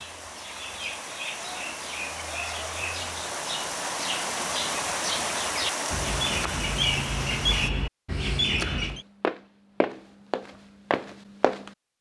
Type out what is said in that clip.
(no speech)